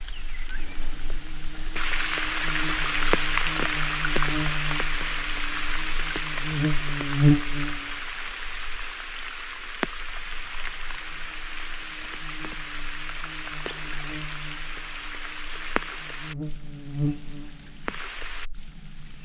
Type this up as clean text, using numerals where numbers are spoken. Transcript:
(no speech)